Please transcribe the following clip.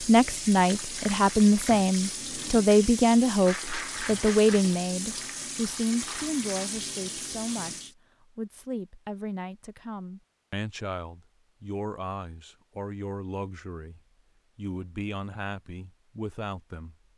Next night it happened the same, till they began to hope that the waiting maid, who seemed to enjoy her sleep so much, would sleep every night to come. Grandchild, your eyes are your luxury. You would be unhappy without them.